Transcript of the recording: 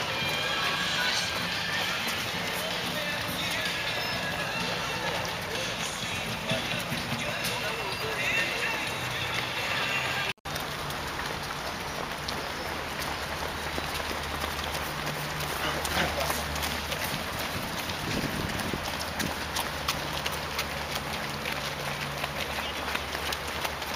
(no speech)